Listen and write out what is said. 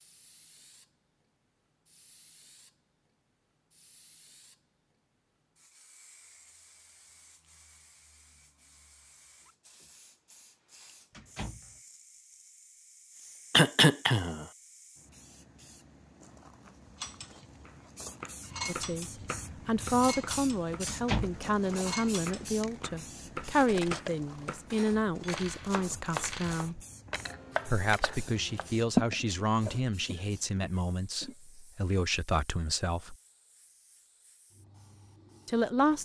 And Father Conroy was helping Canon O'Hanlon at the altar, carrying things in and out with his eyes cast down. Perhaps because she feels how she's wronged him, she hates him at moments, Alyosha thought to himself. Till at last